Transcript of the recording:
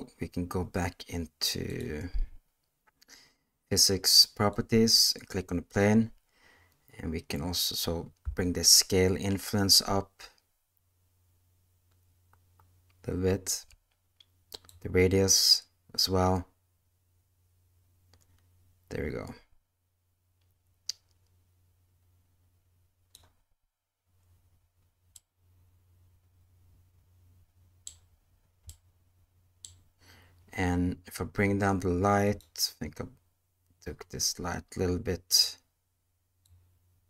we can go back into physics properties and click on the plane, and we can also bring the scale influence up a little bit, the radius as well. There we go. And if I bring down the light, I think I took this light a little bit